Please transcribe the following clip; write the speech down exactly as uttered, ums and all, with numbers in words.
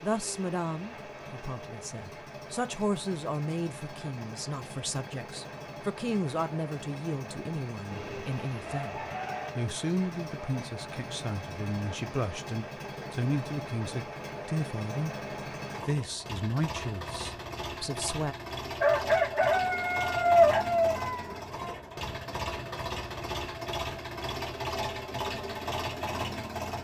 Thus, madame, the pamphlet said, such horses are made for kings, not for subjects, for kings ought never to yield to anyone in anything. No sooner did the princess catch sight of him than she blushed and, turning to the king, said, Dear father, this is my choice. Of sweat.